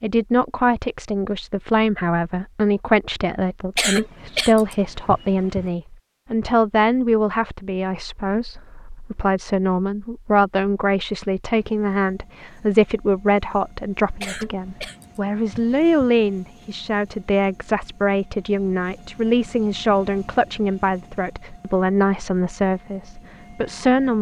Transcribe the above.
It did not quite extinguish the flame, however, only quenched it a little, and it still hissed hotly underneath. "Until then we will have to be, I suppose," replied Sir Norman, rather ungraciously, taking the hand as if it were red hot and dropping it again. "Where is Leoline?" he shouted the exasperated young knight, releasing his shoulder and clutching him by the throat, and nice on the surface. But Sir Norman